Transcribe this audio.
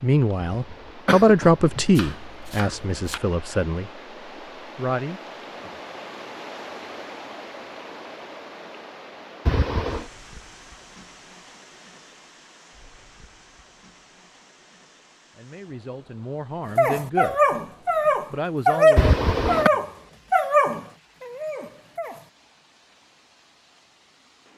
"Meanwhile, how about a drop of tea?" asked Mrs. Phillips suddenly. "Roddy?" "And may result in more harm than good. But I was always..."